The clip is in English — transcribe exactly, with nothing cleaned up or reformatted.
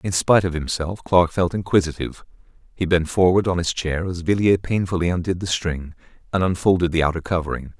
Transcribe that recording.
In spite of himself, Clark felt inquisitive. He bent forward on his chair as Villiers painfully undid the string and unfolded the outer covering.